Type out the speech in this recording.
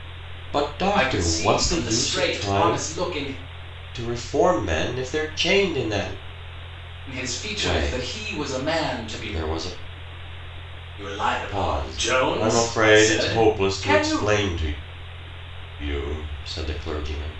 But doctor, what's the use of trying to reform men if they're chained in that his features way? That he was a man to be. There was a you relied upon Jones. I'm afraid it's hopeless to explain to you, said the clergyman.